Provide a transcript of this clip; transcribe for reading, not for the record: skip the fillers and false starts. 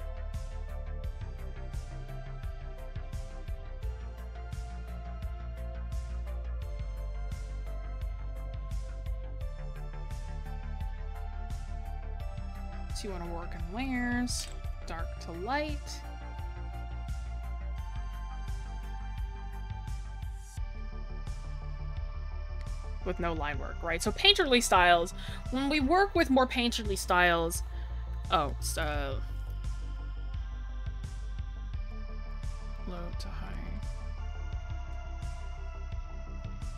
So you want to work in layers, dark to light. With no line work, right? So painterly styles, when we work with more painterly styles, oh, so low to high.